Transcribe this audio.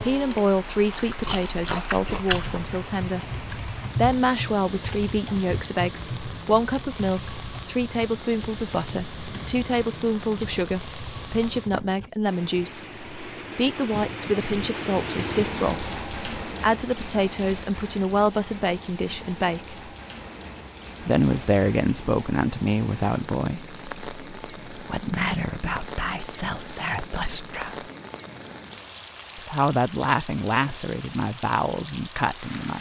Clean and boil 3 sweet potatoes in salted water until tender. Then mash well with 3 beaten yolks of eggs, 1 cup of milk, 3 tablespoonfuls of butter, 2 tablespoonfuls of sugar, a pinch of nutmeg and lemon juice. Beat the whites with a pinch of salt to a stiff froth. Add to the potatoes and put in a well-buttered baking dish and bake. Then was there again spoken unto me without voice: What matter about thyself, Zarathustra? How that laughing lacerated my bowels and cut into my